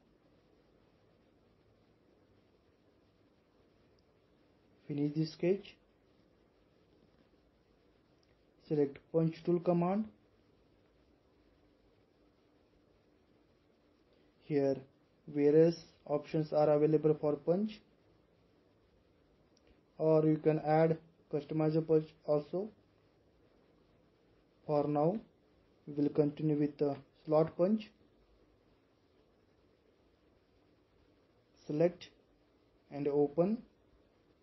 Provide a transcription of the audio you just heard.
Finish the sketch. Select punch tool command. Here various options are available for punch, or you can add customize a punch also. For now we will continue with the slot punch. Select and open.